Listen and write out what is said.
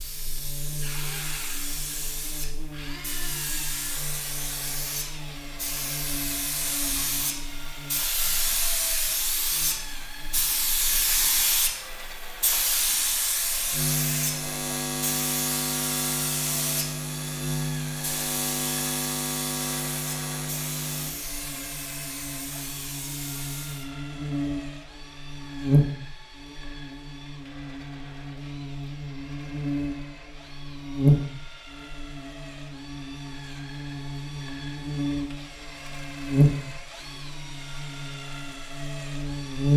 (no speech)